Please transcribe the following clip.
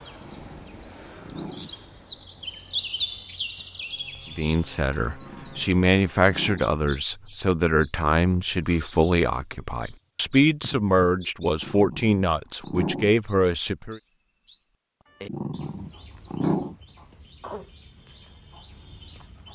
Dean Setter. She manufactured others so that her time should be fully occupied. Speed submerged was 14 knots, which gave her a superior...